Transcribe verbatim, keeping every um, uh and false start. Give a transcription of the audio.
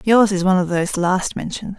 Yours is one of those last mentioned.